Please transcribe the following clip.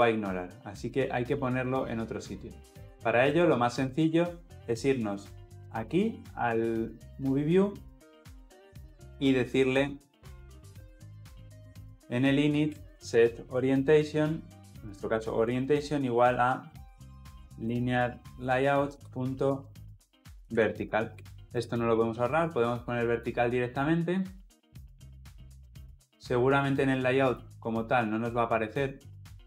va a ignorar, así que hay que ponerlo en otro sitio. Para ello lo más sencillo es irnos aquí al Movie View y decirle en el init set orientation, en nuestro caso orientation igual a linear_layout.vertical. Esto no lo podemos ahorrar, podemos poner vertical directamente. Seguramente en el layout como tal no nos va a aparecer,